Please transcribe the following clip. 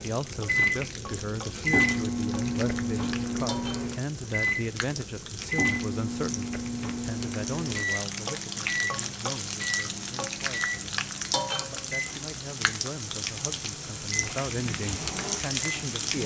He also suggested to her the fear she would be in lest they should be caught, and that the advantage of concealment was uncertain, and that only while the wickedness was not known would there be any quiet for them, but that she might have the enjoyment of her husband's company without any danger. Transition to fear.